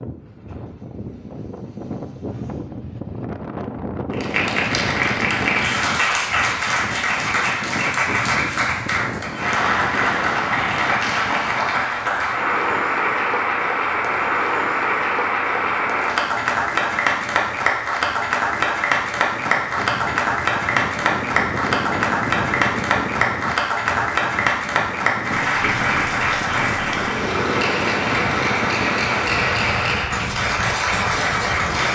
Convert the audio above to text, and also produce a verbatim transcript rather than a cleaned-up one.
(no speech)